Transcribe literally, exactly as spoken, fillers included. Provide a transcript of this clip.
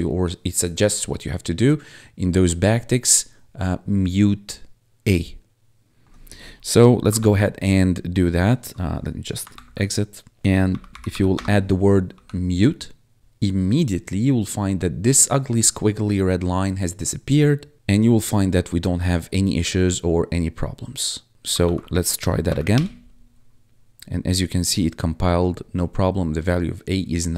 or it suggests what you have to do in those backticks, uh, mute A. So let's go ahead and do that. Uh, let me just exit. And if you will add the word mute, immediately you will find that this ugly squiggly red line has disappeared, and you will find that we don't have any issues or any problems. So let's try that again. And as you can see, it compiled no problem. The value of A is